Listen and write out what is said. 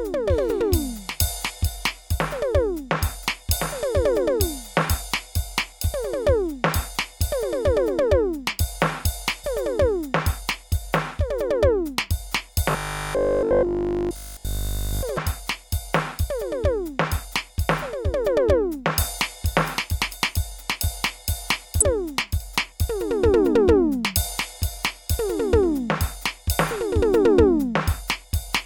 (no speech)